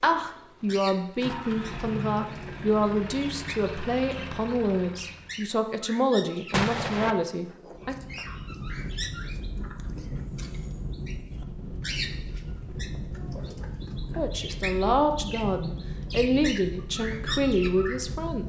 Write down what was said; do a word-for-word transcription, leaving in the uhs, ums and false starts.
Ah, you are beaten, Conrart; you are reduced to a play upon words. You talk etymology, and not morality. I purchased a large garden, and lived in it tranquilly with his friends.